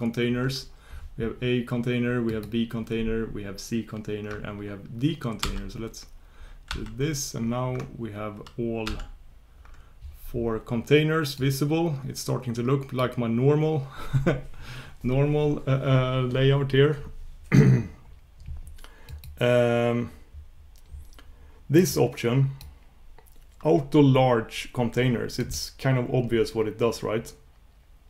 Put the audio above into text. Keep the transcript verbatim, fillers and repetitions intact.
containers. We have A container, we have B container, we have C container, and we have D container. So let's do this, and now we have all four containers visible. It's starting to look like my normal normal uh, uh, layout here. um, this option, auto large containers, it's kind of obvious what it does, right?